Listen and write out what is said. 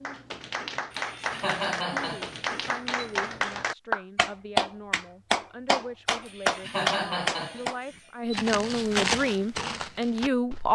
Finally released from that strain of the abnormal, under which we had labored so long. The life I had known only a dream, and you